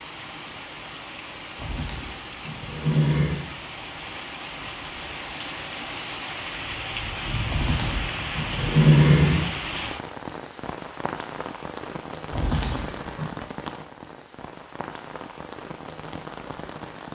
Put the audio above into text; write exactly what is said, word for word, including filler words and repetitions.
(no speech)